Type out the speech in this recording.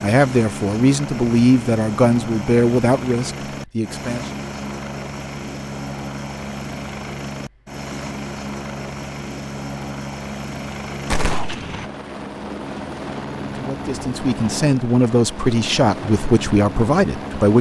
I have, therefore, reason to believe that our guns will bear without risk the expansion. To what distance we can send one of those pretty shot with which we are provided, by which